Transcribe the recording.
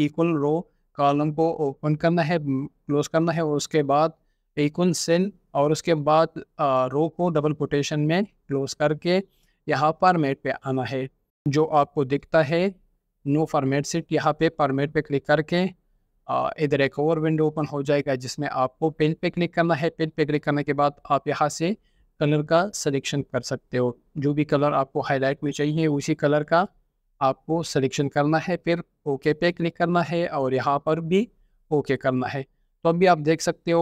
Equal row column को open करना है, क्लोज करना है, और उसके बाद इक्वल सेल, और उसके बाद रो को डबल कोटेशन में क्लोज करके यहाँ फॉर्मेट पे आना है। जो आपको दिखता है नो फॉर्मेट सीट, यहाँ पे फॉर्मेट पे क्लिक करके इधर एक और विंडो ओपन हो जाएगा जिसमें आपको पेज पे क्लिक करना है। पेज पे क्लिक करने के बाद आप यहाँ से कलर का सिलेक्शन कर सकते हो। जो भी कलर आपको हाईलाइट में चाहिए उसी कलर का आपको सिलेक्शन करना है, फिर ओके पे क्लिक करना है और यहाँ पर भी ओके करना है। तो अभी आप देख सकते हो